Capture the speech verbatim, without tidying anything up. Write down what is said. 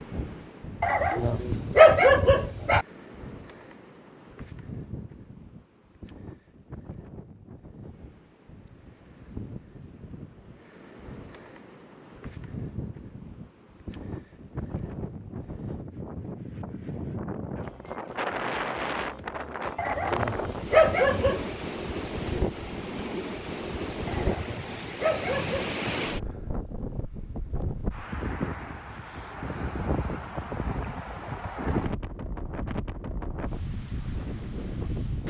(no speech)